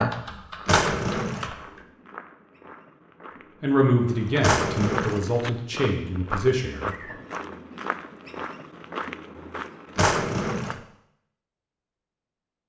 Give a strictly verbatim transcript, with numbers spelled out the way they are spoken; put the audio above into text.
and removed it again to note the resultant change in the position.